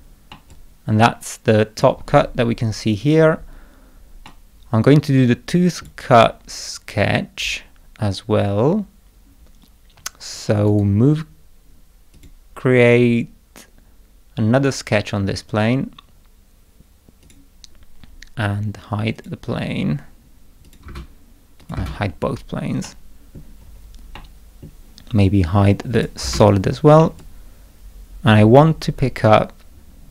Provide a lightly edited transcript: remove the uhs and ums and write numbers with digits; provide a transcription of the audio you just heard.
And that's the top cut that we can see here. I'm going to do the tooth cut sketch as well. So move, create another sketch on this plane and hide the plane. Hide both planes. Maybe hide the solid as well. And I want to pick up